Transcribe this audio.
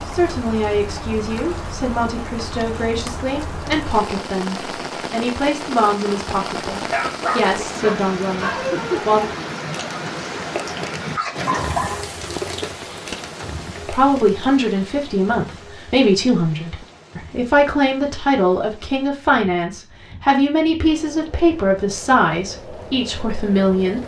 "Certainly I excuse you," said Monte Cristo graciously, "and pocket them." And he placed the bombs in his pocketbook. "Yes," said Danglars. "Probably 150 a month, maybe 200. If I claim the title of King of Finance, have you many pieces of paper of this size, each worth $1 million,